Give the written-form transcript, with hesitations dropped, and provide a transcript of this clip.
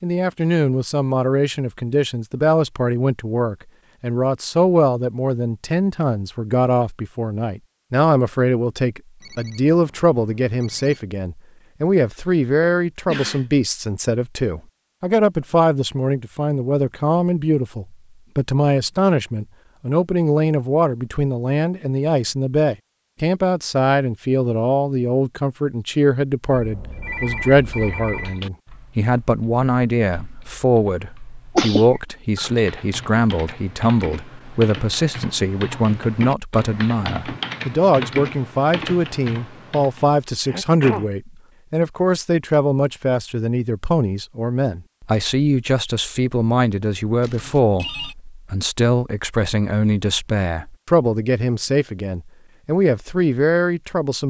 In the afternoon, with some moderation of conditions, the ballast party went to work, and wrought so well that more than 10 tons were got off before night. Now I'm afraid it will take a deal of trouble to get him safe again, and we have 3 very troublesome beasts instead of 2. I got up at 5 this morning to find the weather calm and beautiful, but to my astonishment an opening lane of water between the land and the ice in the bay. Camp outside and feel that all the old comfort and cheer had departed was dreadfully heartrending. He had but one idea: forward. He walked, he slid, he scrambled, he tumbled, with a persistency which one could not but admire. The dogs, working 5 to a team, haul 5 to 6 hundredweight, and of course they travel much faster than either ponies or men. I see you just as feeble-minded as you were before, and still expressing only despair. Trouble to get him safe again, and we have 3 very troublesome